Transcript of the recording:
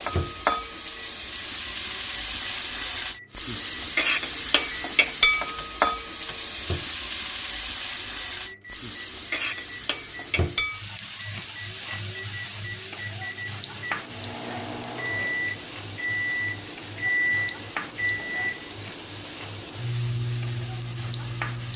(no speech)